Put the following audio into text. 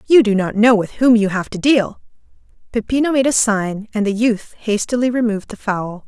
You do not know with whom you have to deal." Peppino made a sign, and the youth hastily removed the fowl.